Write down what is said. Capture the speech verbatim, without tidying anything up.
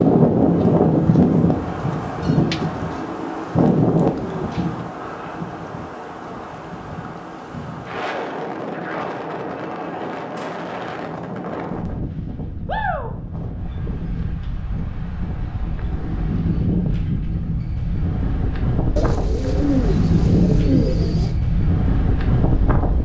(no speech)